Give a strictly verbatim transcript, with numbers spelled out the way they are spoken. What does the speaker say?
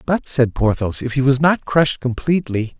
"But," said Porthos, "if he was not crushed completely,